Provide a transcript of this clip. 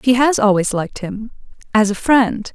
He has always liked him, as a friend,